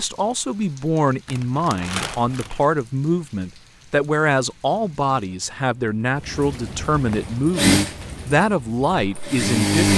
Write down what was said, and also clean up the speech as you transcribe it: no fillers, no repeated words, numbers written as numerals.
must also be borne in mind on the part of movement that whereas all bodies have their natural determinate movement, that of light is in different